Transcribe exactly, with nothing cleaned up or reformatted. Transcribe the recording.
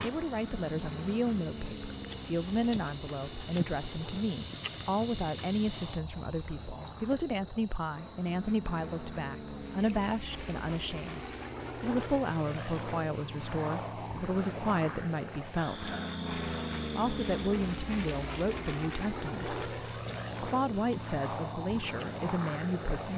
They were to write the letters on real notepaper, seal them in an envelope, and address them to me, all without any assistance from other people. He looked at Anthony Pye, and Anthony Pye looked back, unabashed and unashamed. It was a full hour before quiet was restored, but it was a quiet that might be felt. Also that William Tyndale wrote the New Testament. Claude White says a glacier is a man who puts himself